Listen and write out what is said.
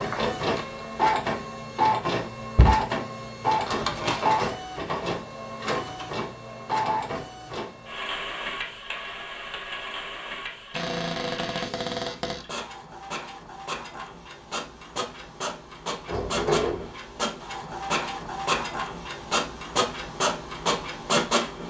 (no speech)